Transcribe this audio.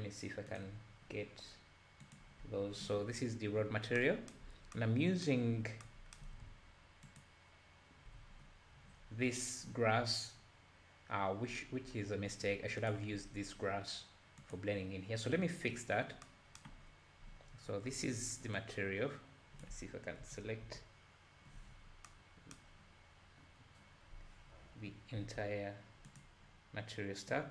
Let me see if I can get those. So this is the road material, and I'm using this grass, which is a mistake. I should have used this grass for blending in here. So let me fix that. So this is the material. Let's see if I can select the entire material stack.